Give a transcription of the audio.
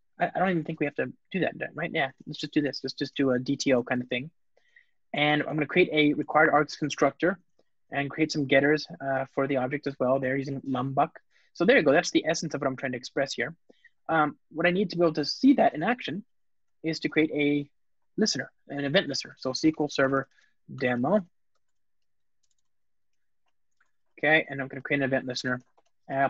I don't even think we have to do that, right? Yeah, let's just do this. Let's just do a DTO kind of thing. And I'm going to create a required args constructor and create some getters for the object as well. They're using Lombok. So there you go. That's the essence of what I'm trying to express here. What I need to be able to see that in action is to create a listener, an event listener. So SQL Server demo. Okay, and I'm going to create an event listener.